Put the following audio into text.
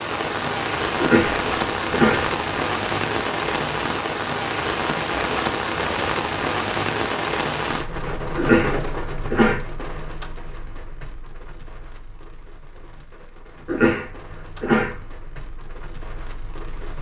(no speech)